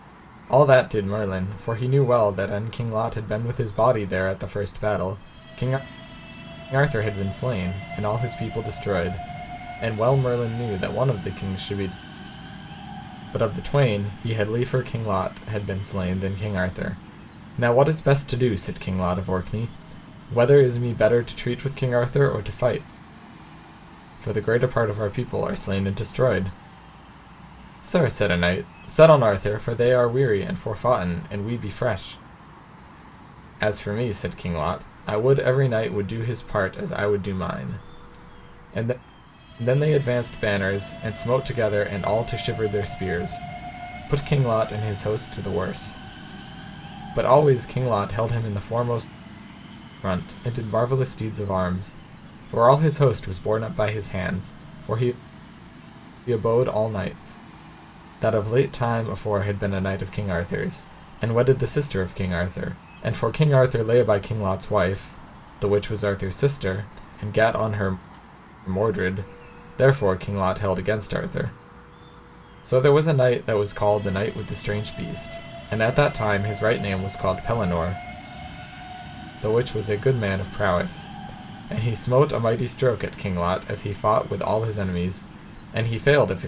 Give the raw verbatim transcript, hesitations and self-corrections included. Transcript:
All that did Merlin, for he knew well that an King Lot had been with his body there at the first battle, King Arthur had been slain, and all his people destroyed. And well Merlin knew that one of the kings should be, but of the twain he had liefer King Lot had been slain than King Arthur. Now what is best to do, said King Lot of Orkney. Whether is me better to treat with King Arthur or to fight? For the greater part of our people are slain and destroyed. Sir, said a knight, set on Arthur, for they are weary and forfoughten, and we be fresh. As for me, said King Lot, I would every knight would do his part as I would do mine. And th then they advanced banners, and smote together, and all to shiver their spears. Put King Lot and his host to the worse. But always King Lot held him in the foremost front, and did marvellous deeds of arms. For all his host was borne up by his hands, for he, he abode all nights. That of late time afore had been a knight of King Arthur's, and wedded the sister of King Arthur. And for King Arthur lay by King Lot's wife, the which was Arthur's sister, and gat on her Mordred, therefore King Lot held against Arthur. So there was a knight that was called the Knight with the Strange Beast, and at that time his right name was called Pellinore, the which was a good man of prowess. And he smote a mighty stroke at King Lot as he fought with all his enemies, and he failed of